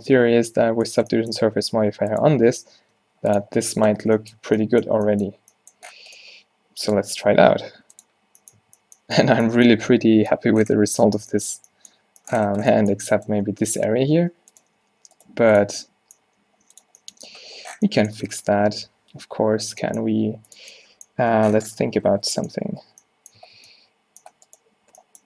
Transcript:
theory is that with subdivision surface modifier on this, that this might look pretty good already. So let's try it out. And I'm really pretty happy with the result of this hand, except maybe this area here. But we can fix that, of course, can we? Let's think about something.